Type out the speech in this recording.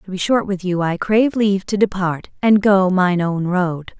To be short with you, I crave leave to depart, and go mine own road.